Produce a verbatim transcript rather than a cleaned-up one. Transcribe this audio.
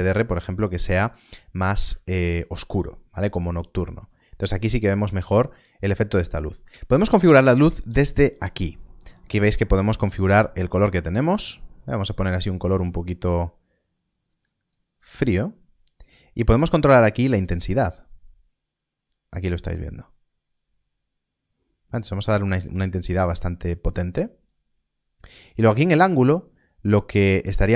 R, por ejemplo, que sea más eh, oscuro, ¿vale? Como nocturno. Entonces aquí sí que vemos mejor el efecto de esta luz. Podemos configurar la luz desde aquí. Aquí veis que podemos configurar el color que tenemos. Vamos a poner así un color un poquito frío. Y podemos controlar aquí la intensidad. Aquí lo estáis viendo. Entonces vamos a dar una, una intensidad bastante potente. Y luego aquí en el ángulo, lo que estaría